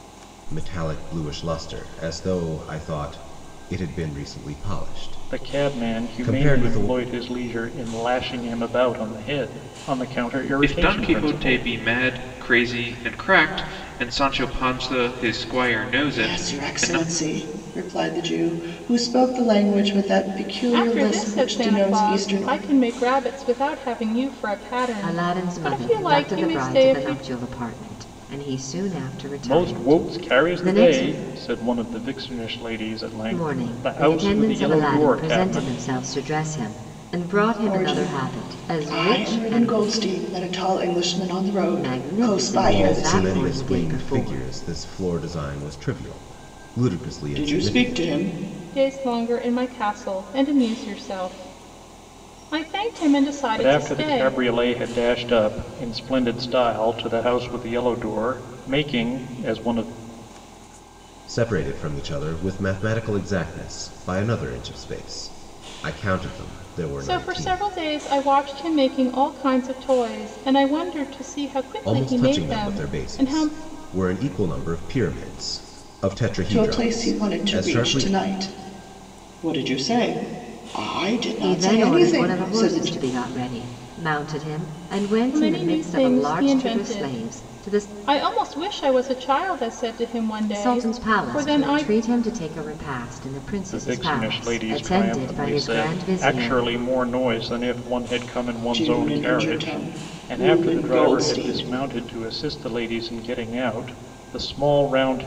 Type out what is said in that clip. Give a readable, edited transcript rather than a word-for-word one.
metallic bluish luster, as though, I thought, it had been recently polished. The cabman humanely employed his leisure in lashing him about on the head, on the counter-irritation principle. If Don Quixote be mad, crazy, and cracked, and Sancho Panza, his squire, knows it... Yes, your excellency, replied the Jew, who spoke the language with that peculiar lisp which denotes Eastern... I can make rabbits without having you for a pattern. Aladdin's mother conducted the bride to the nuptial apartment, and he soon after retired. Most woes carries the day, said one of the vixenish ladies at length. Morning, the attendants of Aladdin presented themselves to dress him, and brought him another habit, as rich and Goldstein met a tall Englishman on the road, close by here this evening. His winged figures, this floor design was trivial, ludicrously insignificant. Did you speak to him? Days longer in my castle, and amuse yourself. I thanked him and decided to stay. But after the cabriolet had dashed up, in splendid style, to the house with the yellow door, making, as one of... separated from each other with mathematical exactness by another inch of space. I counted them. There were 19. So for several days I watched him making all kinds of toys, and I wondered to see how quickly he made them, with their bases, and how... were an equal number of pyramids, of tetrahedrons. To a place he wanted to reach tonight. What did you say? I did not say anything. He then ordered one of the horses to be got ready, mounted him, and went in the midst of a large troop of slaves to the... I almost wish I was a child, I said to him one day. The Sultan's palace to entreat him to take a repast in the princess's palace, attended by his grand vizier. Actually more noise than if one had come in one's own carriage. And after the driver had dismounted to assist the ladies in getting out, the small round